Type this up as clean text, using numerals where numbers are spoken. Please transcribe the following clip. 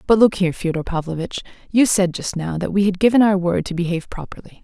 But look here, Fyodor Pavlovich, you said just now that we had given our word to behave properly.